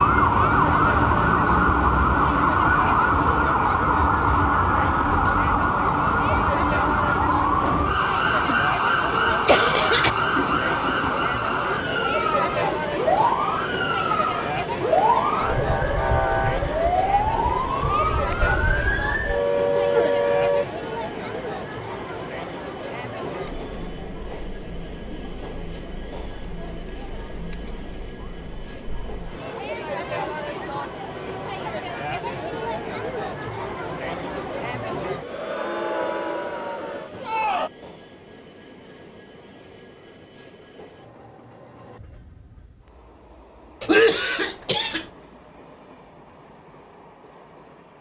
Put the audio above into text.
(no speech)